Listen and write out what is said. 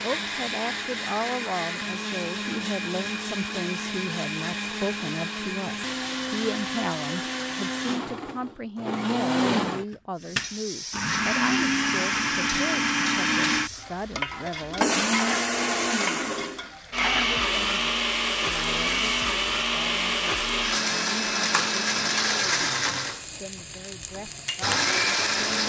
Oak had acted all along as though he had learned some things he had not spoken of to us. He and Hallen had seemed to comprehend more than we others knew, but I was still prepared for such a sudden revelation. I understand you, and I will listen with all my heart. And you have a vision of freedom. Then the very breath of God was still